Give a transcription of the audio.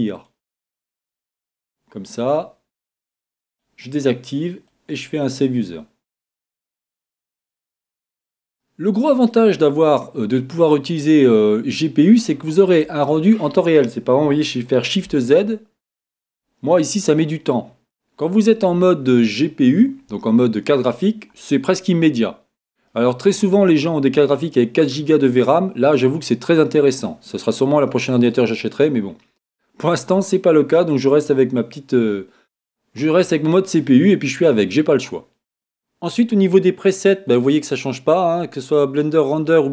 Comme ça, je désactive et je fais un Save User. Le gros avantage de pouvoir utiliser GPU, c'est que vous aurez un rendu en temps réel. C'est pas vraiment, vous voyez, je vais faire Shift Z. Moi, ici, ça met du temps. Quand vous êtes en mode GPU, donc en mode carte graphique, c'est presque immédiat. Alors, très souvent, les gens ont des cartes graphiques avec 4 Go de VRAM. Là, j'avoue que c'est très intéressant. Ce sera sûrement la prochaine ordinateur que j'achèterai, mais bon. Pour l'instant, c'est pas le cas, donc je reste avec ma petite... je reste avec mon mode CPU et puis je suis avec, j'ai pas le choix. Ensuite, au niveau des presets, vous voyez que ça ne change pas, hein, que ce soit Blender, Render ou